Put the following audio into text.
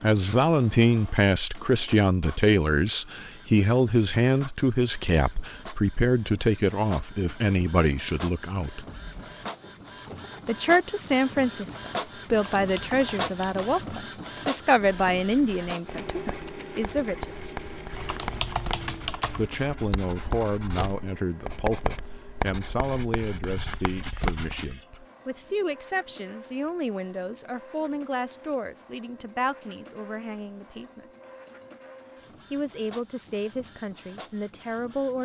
As Valentine passed Christian the tailor's, he held his hand to his cap, prepared to take it off if anybody should look out. The Church of San Francisco, built by the treasures of Atahualpa, discovered by an Indian named Catuna, is the richest. The chaplain of Horb now entered the pulpit and solemnly addressed the permission. With few exceptions, the only windows are folding glass doors leading to balconies overhanging the pavement. He was able to save his country in the terrible